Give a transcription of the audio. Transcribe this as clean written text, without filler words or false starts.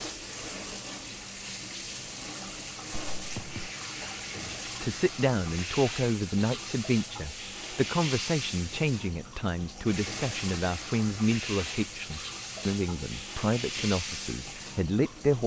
To sit down and talk over the night's adventure, the conversation changing at times to a discussion of our friend's mental affliction. Of England, privates and officers had let their